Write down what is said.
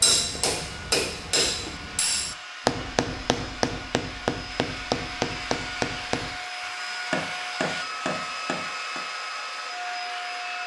(no speech)